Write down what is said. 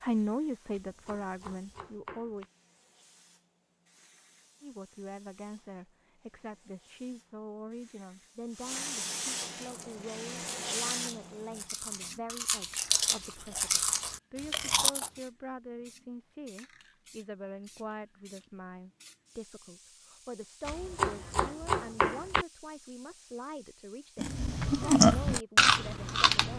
I know you say that for argument. You always see what you have against her, except that she's so original. Then down the steep sloping road, landing at length upon the very edge of the precipice. Do you suppose your brother is sincere? Isabel inquired with a smile. Difficult, for the stones were pure, and once or twice we must slide to reach them. Not knowing if we could ever get them.